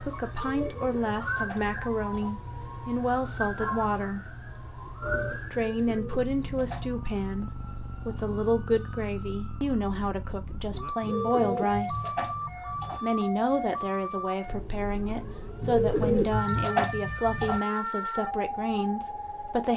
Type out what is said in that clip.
Cook a pint or less of macaroni in well salted water. Drain and put into a stewpan with a little good gravy. You know how to cook just plain boiled rice. Many know that there is a way of preparing it so that when done it will be a fluffy mass of separate grains, but they